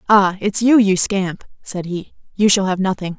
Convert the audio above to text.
"Ah, it's you scamp," said he. "You shall have nothing.